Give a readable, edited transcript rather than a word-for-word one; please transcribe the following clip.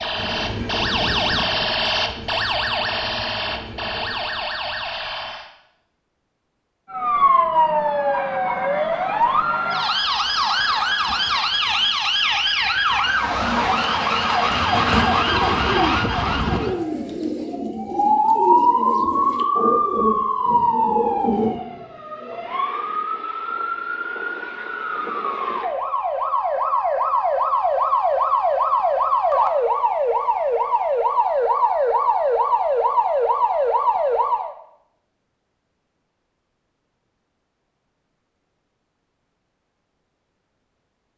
(no speech)